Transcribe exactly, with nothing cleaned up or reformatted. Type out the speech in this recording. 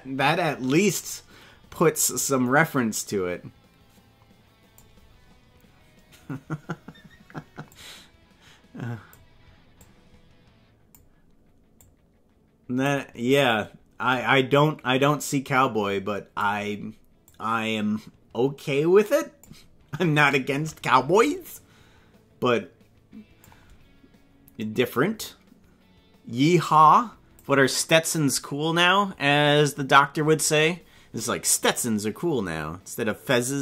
That at least puts some reference to it. uh. That, yeah, I I don't I don't see cowboy, but I I am okay with it. I'm not against cowboys, but different. Yeehaw! What are Stetsons cool now, as the doctor would say? It's like Stetsons are cool now instead of fezzes.